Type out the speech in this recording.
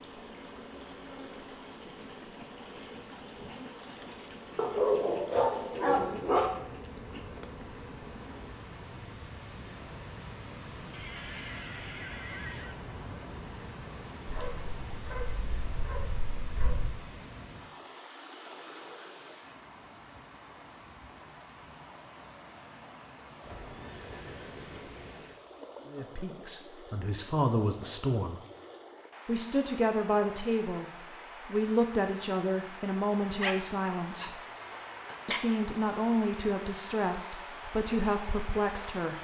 Their peaks, and whose father was the storm. We stood together by the table. We looked at each other in a momentary silence. It seemed not only to have distressed, but to have perplexed her.